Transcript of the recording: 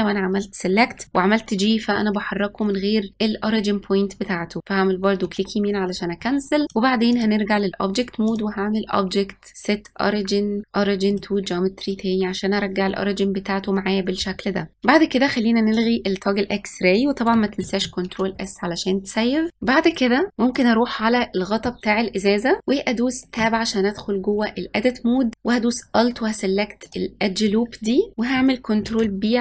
وانا عملت سيلكت وعملت جي فانا بحركه من غير الاوريجين بوينت بتاعته، فهعمل برضو كليك يمين علشان اكنسل، وبعدين هنرجع للاوبجكت مود وهعمل اوبجكت سيت اوريجين تو جيومتري تاني عشان ارجع الاوريجين بتاعته معايا بالشكل ده. بعد كده خلينا نلغي التوجل اكس راي، وطبعا ما تنساش كنترول اس علشان تسيف. بعد كده ممكن اروح على الغطا بتاع الازازه وادوس تاب عشان ادخل جوه الاديت مود، وهدوس الت وهسلكت الادج لوب دي وهعمل كنترول بي